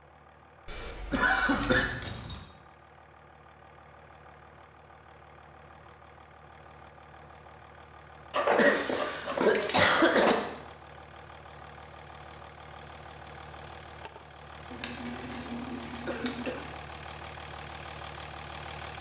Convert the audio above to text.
(no speech)